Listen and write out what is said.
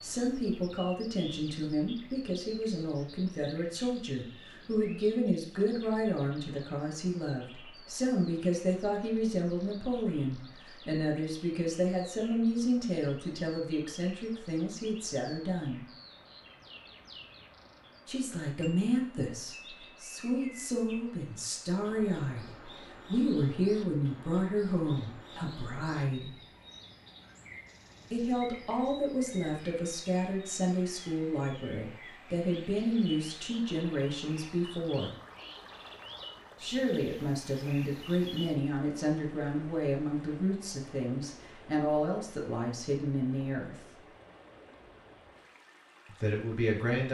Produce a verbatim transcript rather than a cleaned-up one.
Some people called attention to him because he was an old Confederate soldier who had given his good right arm to the cause he loved. Some because they thought he resembled Napoleon, and others because they had some amusing tale to tell of the eccentric things he had said or done. "She's like Amanthus, sweet-souled and starry-eyed. We were here when you brought her home, a bride." It held all that was left of a scattered Sunday school library that had been in use two generations before. Surely it must have learned a great many on its underground way among the roots of things and all else that lies hidden in the earth. That it would be a grand